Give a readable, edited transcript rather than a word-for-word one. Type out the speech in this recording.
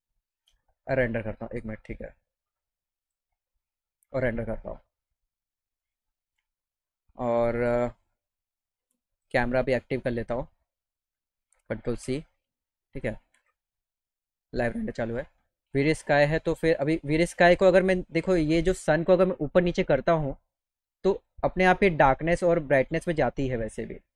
Render करता हूँ 1 minute, ठीक है, और रेंडर करता हूँ। और कैमरा भी एक्टिव कर लेता हूँ, Ctrl+C, ठीक है, लाइव रेंडर चालू है। वीर स्काई है तो फिर अभी वीर स्काई को अगर मैं देखो, ये जो सन को अगर मैं ऊपर नीचे करता हूँ तो अपने आप ये डार्कनेस और ब्राइटनेस में जाती है वैसे भी,